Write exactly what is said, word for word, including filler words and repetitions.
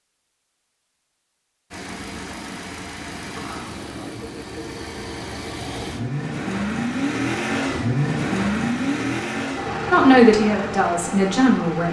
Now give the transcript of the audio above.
Not know that he ever does in a general way.